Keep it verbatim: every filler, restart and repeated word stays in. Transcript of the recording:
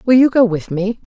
Will you go with me?